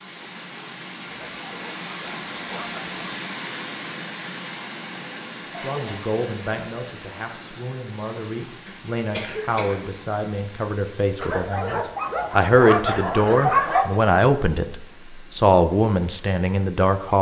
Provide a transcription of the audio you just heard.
Logs of gold and banknotes of the half-swooned Marguerite. Lena cowered beside me and covered her face with her hands. I hurried to the door, and when I opened it, saw a woman standing in the dark hall.